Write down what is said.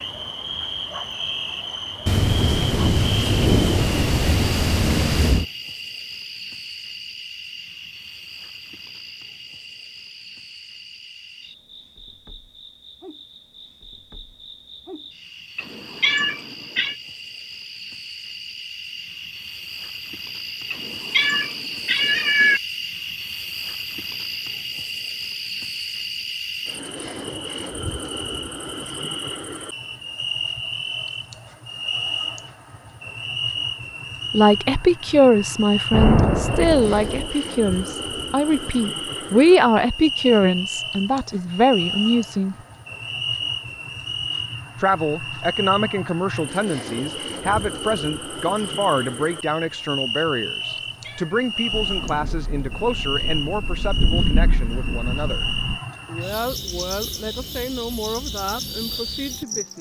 Like Epicurus, my friend, still like Epicurus. I repeat, we are Epicureans, and that is very amusing. Travel, economic and commercial tendencies have at present gone far to break down external barriers, to bring peoples and classes into closer and more perceptible connection with one another. Well, let us say no more of that and proceed to business.